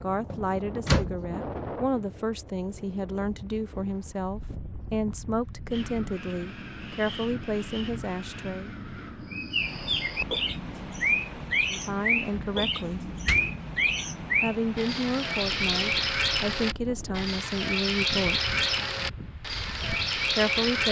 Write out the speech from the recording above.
Garth lighted a cigarette, one of the first things he had learned to do for himself, and smoked contentedly, carefully placing his ashtray on time and correctly. Having been here a fortnight, I think it is time I sent you a report. Carefully